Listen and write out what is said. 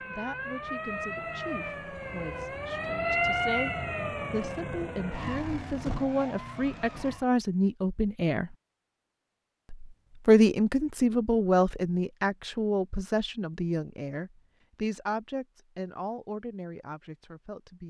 That which he considered chief was, strange to say, the simple and purely physical one of free exercise in the open air. For the inconceivable wealth in the actual possession of the young heir, these objects and all ordinary objects were felt to be